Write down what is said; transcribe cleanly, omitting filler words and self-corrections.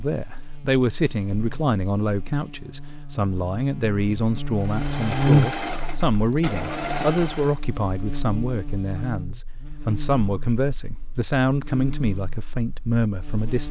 there. They were sitting and reclining on low couches, some lying at their ease on straw mats on the floor. Some were reading, others were occupied with some work in their hands, and some were conversing, the sound coming to me like a faint murmur from a distance.